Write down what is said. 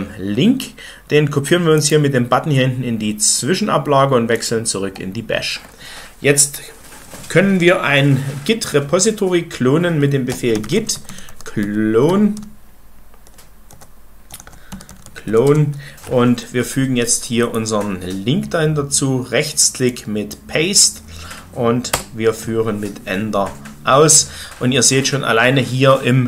Link. Den kopieren wir uns hier mit dem Button hier hinten in die Zwischenablage und wechseln zurück in die Bash. Jetzt können wir ein Git-Repository klonen mit dem Befehl git clone und wir fügen jetzt hier unseren Link dahinter zu, Rechtsklick mit Paste und wir führen mit Enter aus und ihr seht schon alleine hier im